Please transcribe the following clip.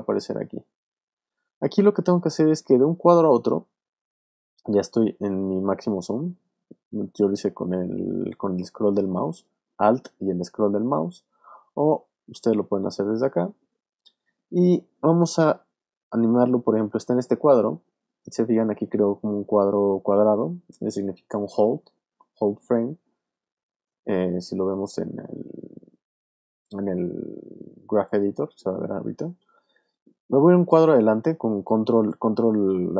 aparecer aquí. Aquí lo que tengo que hacer es que de un cuadro a otro, ya estoy en mi máximo zoom. Yo lo hice con el scroll del mouse, Alt y el scroll del mouse, o ustedes lo pueden hacer desde acá. Y vamos a animarlo, por ejemplo, está en este cuadro. Se fijan, aquí creo como un cuadro cuadrado, que significa un hold frame. Si lo vemos en el Graph Editor, se va a ver ahorita. Me voy a un cuadro adelante con control